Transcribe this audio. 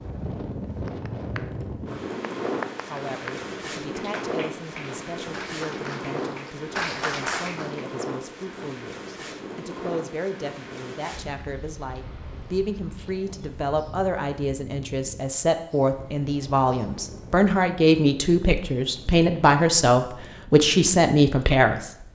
However, he detached Edison from the special field of invention to which he had given so many of his most fruitful years, and to close very definitely that chapter of his life, leaving him free to develop other ideas and interests as set forth in these volumes. Bernhardt gave me 2 pictures painted by herself, which she sent me from Paris.